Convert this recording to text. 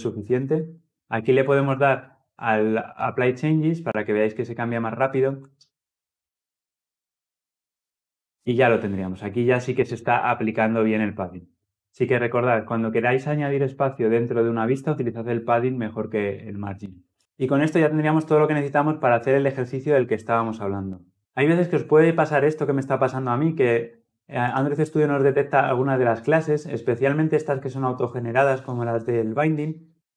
suficiente. Aquí le podemos dar al Apply Changes para que veáis que se cambia más rápido. Y ya lo tendríamos. Aquí ya sí que se está aplicando bien el padding. Sí que recordad, cuando queráis añadir espacio dentro de una vista, utilizad el padding mejor que el margin. Y con esto ya tendríamos todo lo que necesitamos para hacer el ejercicio del que estábamos hablando. Hay veces que os puede pasar esto que me está pasando a mí, que Android Studio nos detecta algunas de las clases, especialmente estas que son autogeneradas como las del binding,